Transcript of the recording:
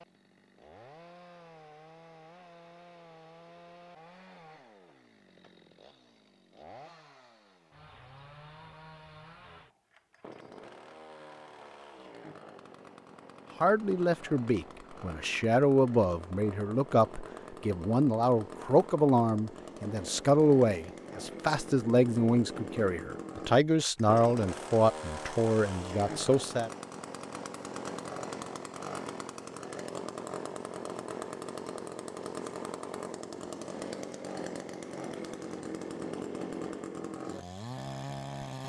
Hardly left her beak when a shadow above made her look up, give one loud croak of alarm, and then scuttle away as fast as legs and wings could carry her. The tigers snarled and fought and tore and got so sad.